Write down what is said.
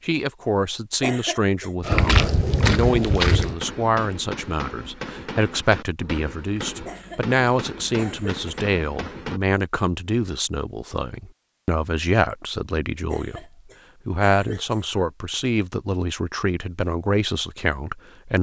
He, of course, had seen the stranger with Robert, and knowing the ways of the squire in such matters, had expected to be introduced. But now, as it seemed to Mrs. Dale, the man had come to do this noble thing. "Of as yet," said Lady Julia, who had in some sort perceived that Lily's retreat had been on Grace's account, and